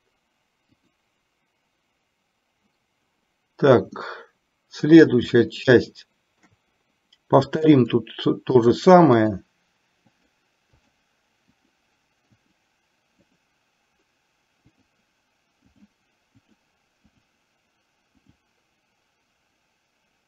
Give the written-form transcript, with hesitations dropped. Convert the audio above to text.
Так, следующая часть. Повторим тут то же самое.